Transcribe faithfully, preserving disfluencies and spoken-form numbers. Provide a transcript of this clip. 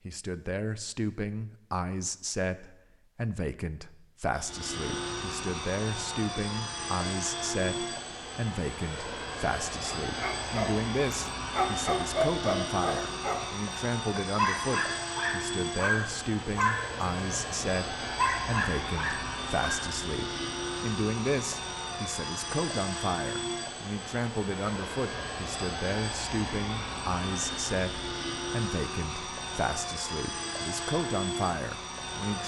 He stood there, stooping, eyes set and vacant, fast asleep. He stood there, stooping, eyes set and vacant, fast asleep. In doing this, he set his coat on fire, and he trampled it underfoot. He stood there, stooping, eyes set and vacant, fast asleep. In doing this, he set his coat on fire, and he trampled it underfoot. He stood there, stooping, eyes set and vacant, fast asleep. His coat on fire, and he